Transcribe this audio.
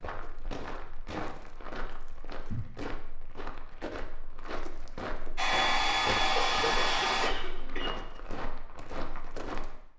(no speech)